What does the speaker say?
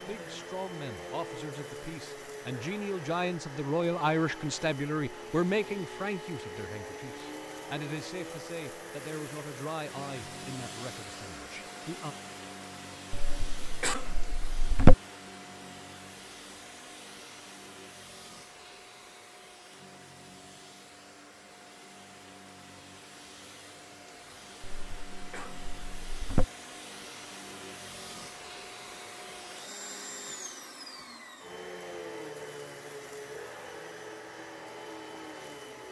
Big, strong men, officers of the peace, and genial giants of the Royal Irish Constabulary were making frank use of their handkerchiefs, and it is safe to say that there was not a dry eye in that record assemblage.